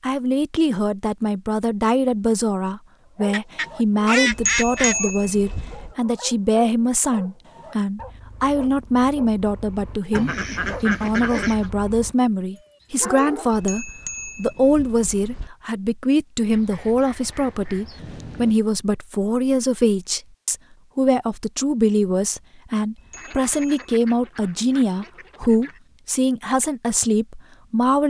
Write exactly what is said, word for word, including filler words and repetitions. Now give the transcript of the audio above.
I have lately heard that my brother died at Basora, where he married the daughter of the Wazir, and that she bare him a son. And I will not marry my daughter but to him, in honor of my brother's memory. His grandfather, the old Wazir, had bequeathed to him the whole of his property when he was but four years of age, who were of the true believers, and presently came out a Jinniyah who, seeing Hasan asleep, marveled